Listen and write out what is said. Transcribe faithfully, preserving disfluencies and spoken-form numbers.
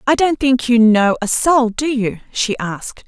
I don't think you know a soul, do you? She asked.